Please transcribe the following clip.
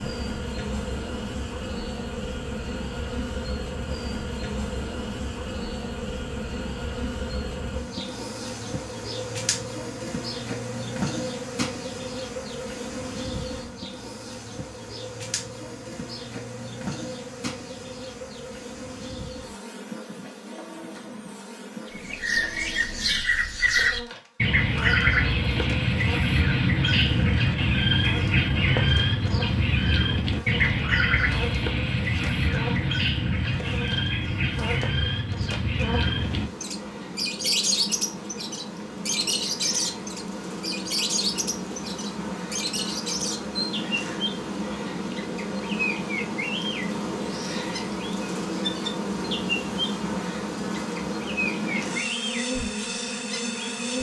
(no speech)